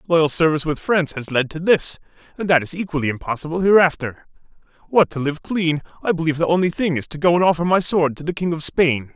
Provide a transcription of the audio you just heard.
Loyal service with friends has led to this, and that is equally impossible hereafter. What to live clean, I believe the only thing is to go and offer my sword to the King of Spain.